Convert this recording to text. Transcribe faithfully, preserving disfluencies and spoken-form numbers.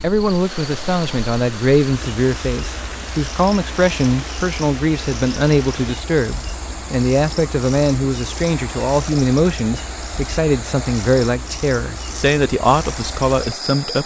Everyone looked with astonishment on that grave and severe face, whose calm expression personal griefs had been unable to disturb, and the aspect of a man who was a stranger to all human emotions excited something very like terror. Saying that the art of the scholar is summed up